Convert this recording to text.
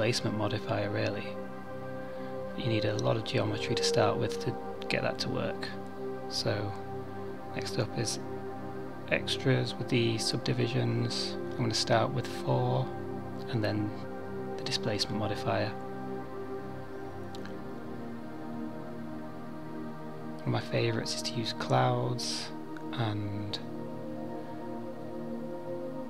placement modifier really. You need a lot of geometry to start with to get that to work. So next up is extras with the subdivisions. I'm going to start with 4 and then the displacement modifier. One of my favourites is to use clouds and